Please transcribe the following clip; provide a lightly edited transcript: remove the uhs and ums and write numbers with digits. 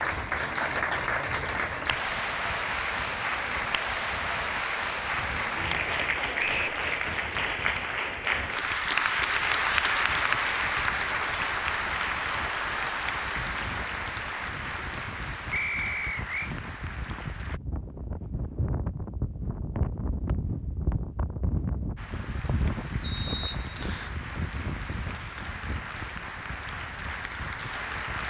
(no speech)